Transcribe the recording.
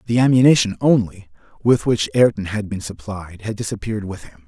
The ammunition only, with which Ayrton had been supplied, had disappeared with him.